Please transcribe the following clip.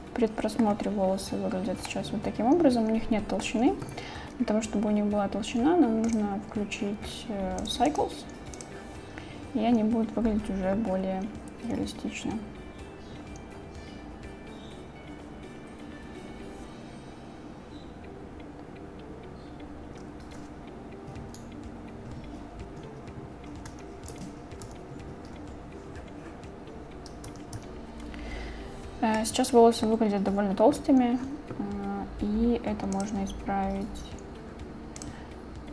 В предпросмотре волосы выглядят сейчас вот таким образом. У них нет толщины. Для того, чтобы у них была толщина, нам нужно включить Cycles. И они будут выглядеть уже более реалистично. Сейчас волосы выглядят довольно толстыми, и это можно исправить